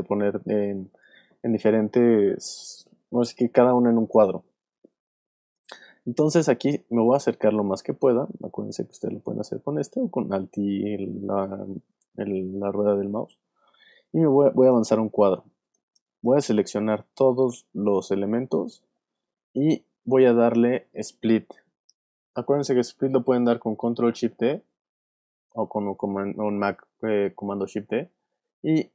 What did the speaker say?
poner en diferentes, no sé, que cada una en un cuadro. Entonces aquí me voy a acercar lo más que pueda. Acuérdense que ustedes lo pueden hacer con este o con Alt y la rueda del mouse. Y me voy a avanzar un cuadro. Voy a seleccionar todos los elementos y voy a darle Split. Acuérdense que Split lo pueden dar con Control Shift T o con un Mac Comando Shift T. Y